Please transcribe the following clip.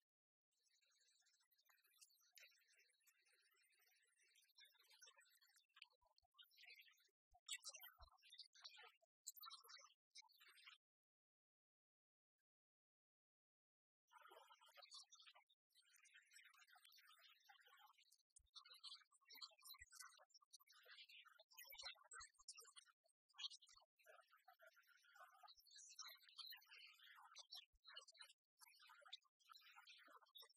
(no speech)